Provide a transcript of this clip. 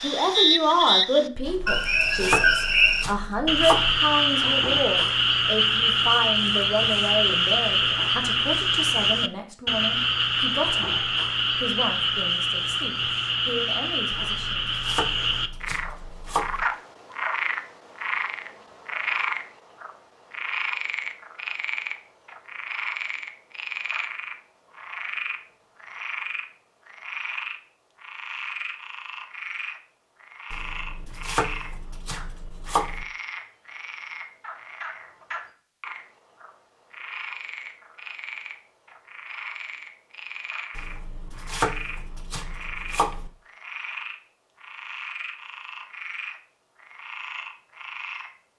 Whoever you are, good people, she says, 100 pounds reward if you find the runaway bird. At 6:45 the next morning, he got up, his wife being still asleep, here in Emily's position.